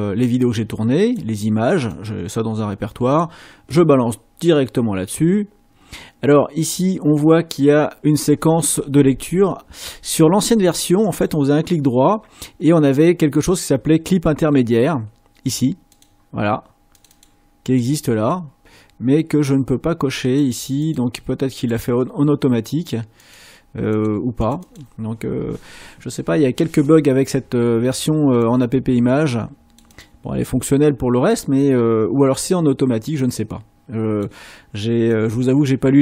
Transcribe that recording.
les vidéos que j'ai tournées, les images, j'ai ça dans un répertoire, je balance directement là-dessus. Alors ici on voit qu'il y a une séquence de lecture. Sur l'ancienne version, en fait on faisait un clic droit et on avait quelque chose qui s'appelait clip intermédiaire, ici, voilà, qui existe là, mais que je ne peux pas cocher ici, donc peut-être qu'il l'a fait en automatique. Ou pas, donc je sais pas, il y a quelques bugs avec cette version en app image. Bon, elle est fonctionnelle pour le reste, mais ou alors c'est en automatique, je ne sais pas. Je vous avoue que j'ai pas lu